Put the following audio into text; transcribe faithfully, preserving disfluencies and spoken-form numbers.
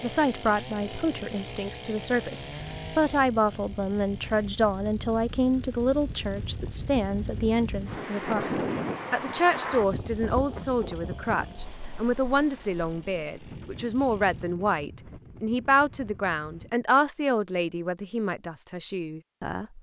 The sight brought my poacher instincts to the surface, but I baffled them and trudged on until I came to the little church that stands at the entrance to the park. At the church door stood an old soldier with a crutch and with a wonderfully long beard, which was more red than white, and he bowed to the ground and asked the old lady whether he might dust her shoe. "Sir?"